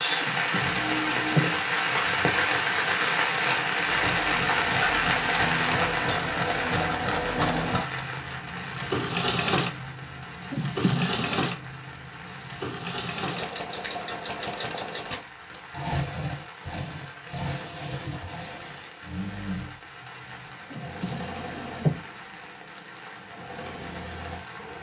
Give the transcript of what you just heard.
(no speech)